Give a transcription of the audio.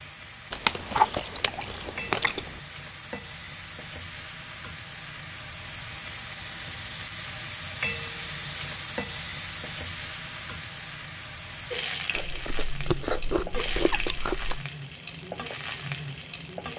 (no speech)